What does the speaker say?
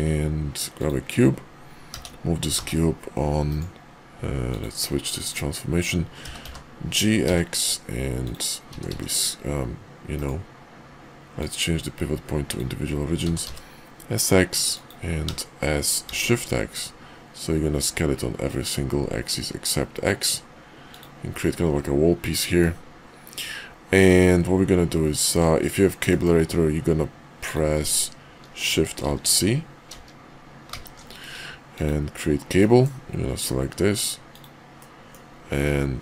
and grab a cube, move this cube on, let's switch this transformation, GX, and maybe, you know, let's change the pivot point to individual origins, SX, and S Shift X. So you're gonna scale it on every single axis except X, and create kind of like a wall piece here. And what we're gonna do is, if you have Cablerator, you're gonna press Shift Alt C and create cable. You're gonna select this, and